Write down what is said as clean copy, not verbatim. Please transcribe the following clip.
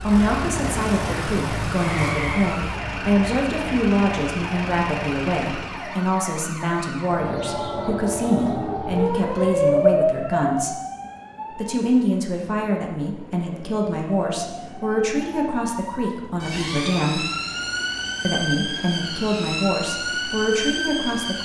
On the opposite side of the creek, going over the hill, I observed a few lodges moving rapidly away, and also some mounted warriors, who could see me, and who kept blazing away with their guns. The 2 Indians who had fired at me and had killed my horse were retreating across the creek on a beaver dam.